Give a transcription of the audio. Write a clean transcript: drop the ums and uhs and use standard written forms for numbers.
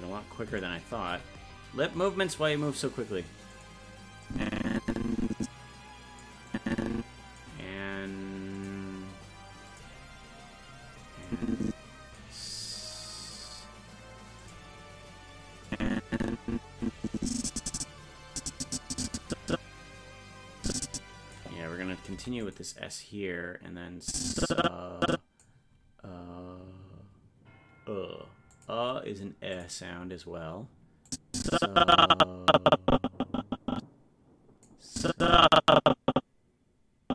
A lot quicker than I thought. Lip movements, why you move so quickly? And yeah, we're gonna continue with this S here, and then is an sound as well.